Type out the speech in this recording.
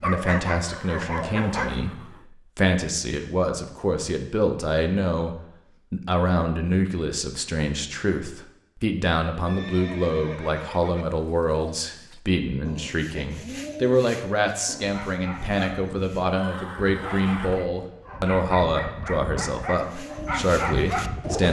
and a fantastic notion came to me. Fantasy it was, of course, yet built, I know, around a nucleus of strange truth. Beat down upon the blue globe like hollow metal worlds, beaten and shrieking. They were like rats scampering in panic over the bottom of a great green bowl. Norhala draw herself up, sharply, stand